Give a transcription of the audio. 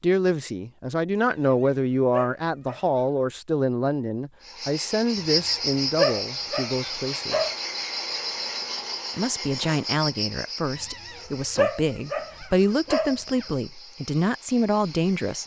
Dear Livesey, as I do not know whether you are at the Hall or still in London, I send this in double to both places. It must be a giant alligator at first, it was so big, but he looked at them sleepily and did not seem at all dangerous,